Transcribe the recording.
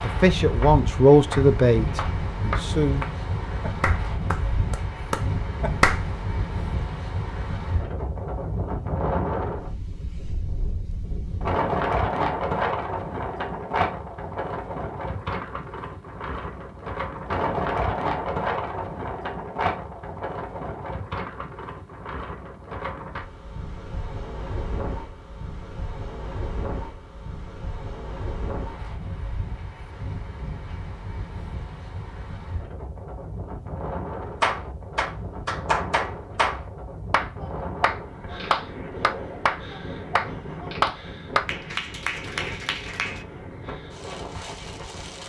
The fish at once rose to the bait, and soon